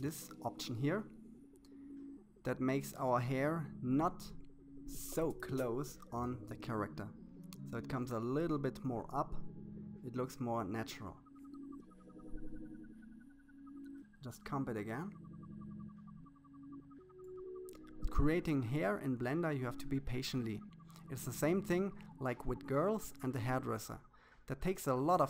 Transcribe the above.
this option here. That makes our hair not so close on the character. So it comes a little bit more up. It looks more natural. Just comp it again. Creating hair in Blender, you have to be patient. It's the same thing like with girls and the hairdresser. That takes a lot of